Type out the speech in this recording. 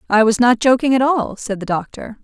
"I was not joking at all," said the doctor.